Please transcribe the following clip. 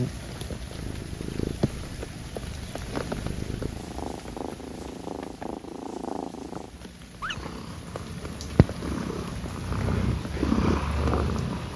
(no speech)